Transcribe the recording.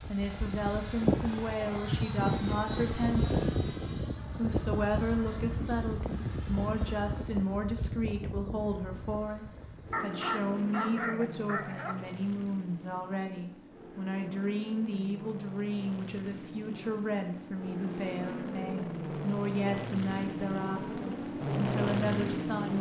And if of elephants in Wales she doth not repent, whosoever looketh subtlety, more just and more discreet, will hold her for it, had shown me through its opening many moons already, when I dreamed the evil dream which of the future rent for me the veil, nay, nor yet the night thereafter, until another sun